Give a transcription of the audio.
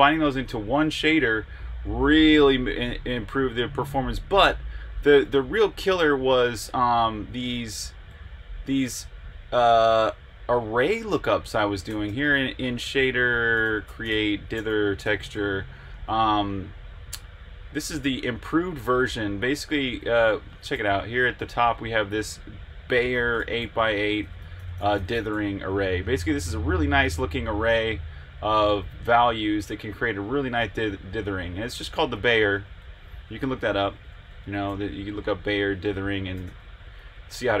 combining those into one shader really improved the performance. But the real killer was these array lookups I was doing here in shader, create, dither, texture. This is the improved version. Basically, check it out. Here at the top we have this Bayer 8x8 dithering array. Basically, this is a really nice looking array of values that can create a really nice dithering. And it's just called the Bayer. You can look that up. You know, you can look up Bayer dithering and see how to